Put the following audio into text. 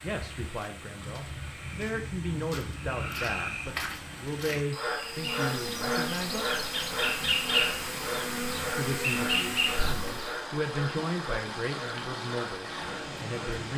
Yes, replied Granville. There can be no doubt of that, but will they think you recognize us? To this interview, who had been joined by a great number of nobles and had been